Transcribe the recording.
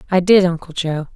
I did, Uncle Joe.